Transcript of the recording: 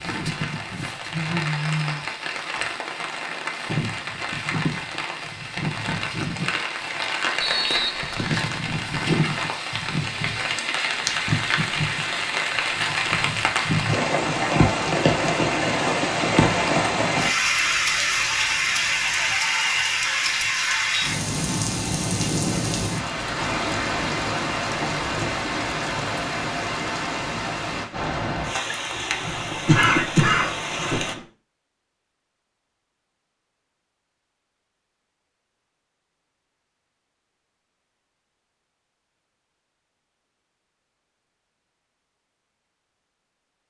(no speech)